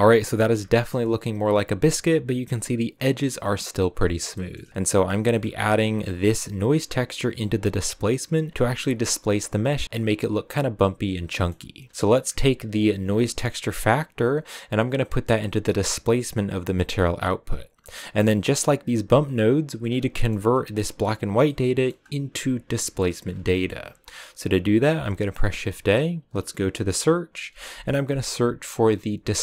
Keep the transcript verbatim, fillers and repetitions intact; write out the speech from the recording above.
All right, so that is definitely looking more like a biscuit, but you can see the edges are still pretty smooth. And so I'm going to be adding this noise texture into the displacement to actually displace the mesh and make it look kind of bumpy and chunky. So let's take the noise texture factor and I'm going to put that into the displacement of the material output. And then just like these bump nodes, we need to convert this black and white data into displacement data. So to do that, I'm going to press Shift A, let's go to the search, and I'm going to search for the displacement